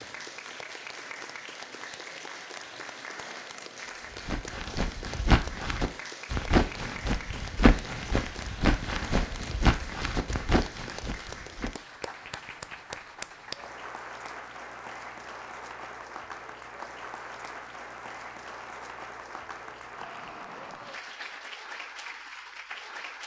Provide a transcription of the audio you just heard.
(no speech)